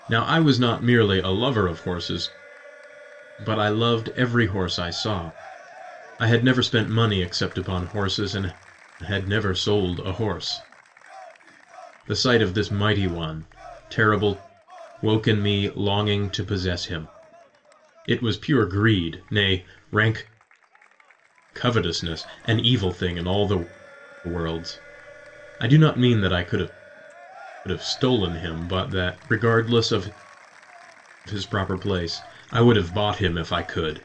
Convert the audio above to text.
Now I was not merely a lover of horses, but I loved every horse I saw. I had never spent money except upon horses, and had never sold a horse. The sight of this mighty one, terrible, woke in me longing to possess him. It was pure greed, nay, rank covetousness, an evil thing in all the worlds. I do not mean that I could have stolen him, but that, regardless of his proper place, I would have bought him if I could.